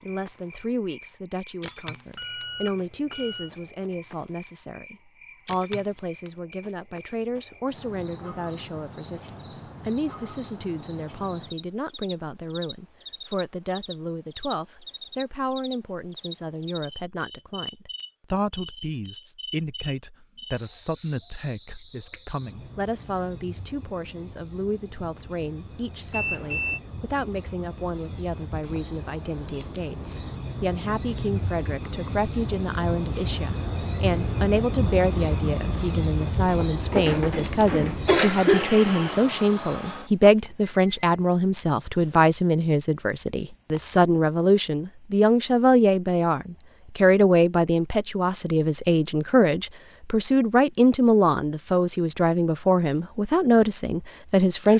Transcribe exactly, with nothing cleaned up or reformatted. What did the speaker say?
In less than three weeks, the duchy was conquered. In only two cases was any assault necessary. All the other places were given up by traitors or surrendered without a show of resistance. And these vicissitudes in their policy did not bring about their ruin, for at the death of Louis the Twelfth, their power and importance in southern Europe had not declined. Startled beasts indicate that a sudden attack is coming. Let us follow these two portions of Louis the Twelfth's reign, each separately, without mixing up one with the other by reason of identity of dates. The unhappy King Frederick took refuge in the island of Ischia, and, unable to bear the idea of seeking an asylum in Spain with his cousin, who had betrayed him so shamefully, he begged the French admiral himself to advise him in his adversity. This sudden revolution, the young Chevalier Bayard, carried away by the impetuosity of his age and courage, pursued right into Milan the foes he was driving before him, without noticing that his French